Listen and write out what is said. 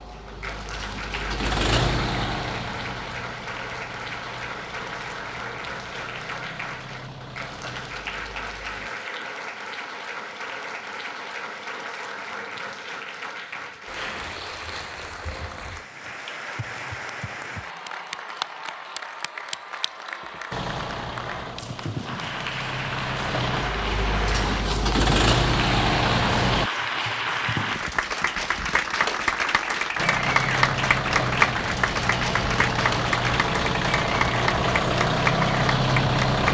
(no speech)